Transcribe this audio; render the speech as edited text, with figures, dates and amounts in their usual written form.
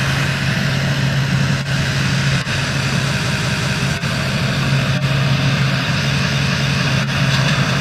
(no speech)